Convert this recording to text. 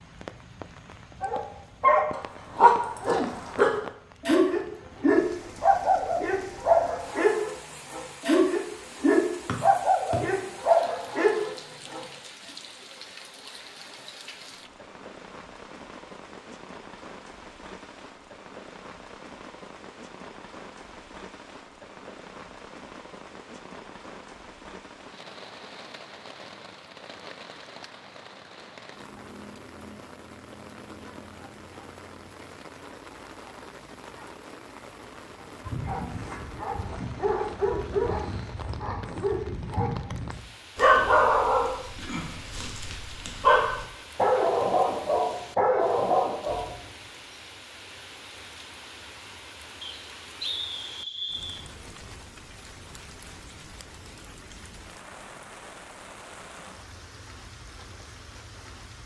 (no speech)